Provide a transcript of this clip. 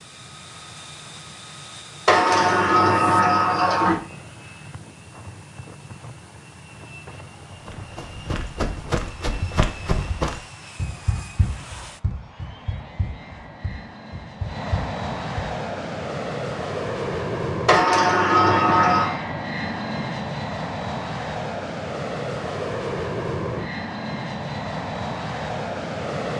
(no speech)